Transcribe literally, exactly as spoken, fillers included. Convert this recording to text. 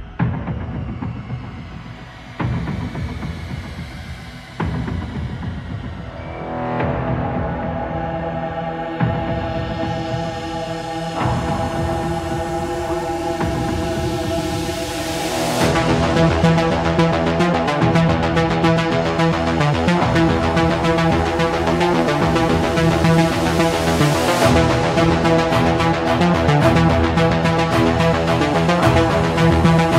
(no speech)